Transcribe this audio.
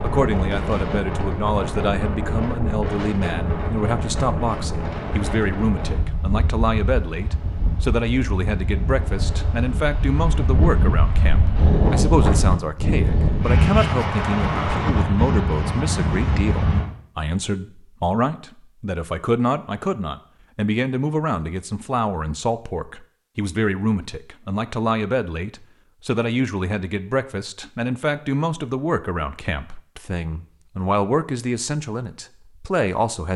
Accordingly, I thought it better to acknowledge that I had become an elderly man and would have to stop boxing. He was very rheumatic and liked to lie abed late, so that I usually had to get breakfast and in fact do most of the work around camp. I suppose it sounds archaic, but I cannot help thinking that people with motorboats miss a great deal. I answered, all right, that if I could not, I could not, and began to move around to get some flour and salt pork. He was very rheumatic and liked to lie abed late, so that I usually had to get breakfast and in fact do most of the work around camp. And while work is the essential in it, play also has